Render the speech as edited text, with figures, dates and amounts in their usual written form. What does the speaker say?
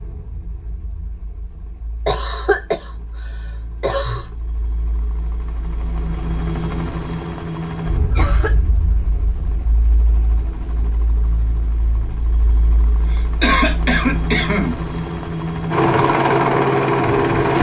(no speech)